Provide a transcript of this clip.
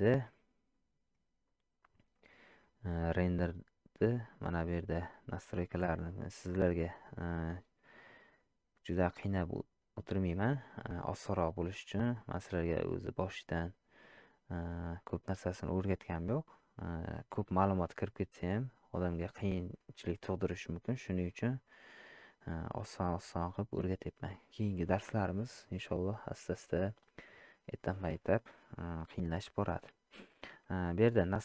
renderni mana bu yerda nastroykalarni sizlarga juda qiynab o'tirmayman, osonroq bo'lish uchun. Men sizlarga o'zi boshidan ko'p narsasini o'rgatganim yo'q. Ko'p ma'lumot kirib ketsa ham odamga qiyinchilik tug'dirishi mumkin. Shuning uchun oson qilib o'rgatyapman. Keyingi darslarimiz inshaalloh asta-asta etap qiyinlashib boradi. Bu yerda